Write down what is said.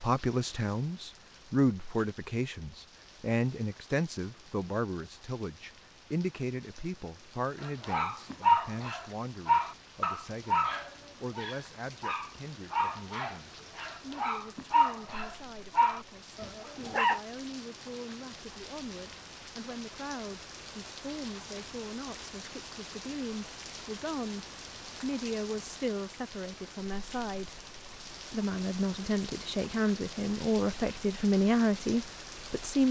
Populous towns, rude fortifications, and an extensive though barbarous tillage indicated a people far in advance of the famished wanderers of the Saguenay, or the less abject kindred of New England. Lydia was torn from the side of Glaucus, who with Ione were drawn rapidly onward, and when the crowd, whose forms they saw not so thick was the gloom, were gone, Lydia was still separated from their side. The man had not attempted to shake hands with him, or affected familiarity, but seemed